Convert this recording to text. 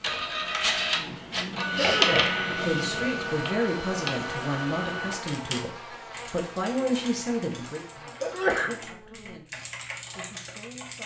The streets were very puzzling to one not accustomed to it, but finally she sighted the great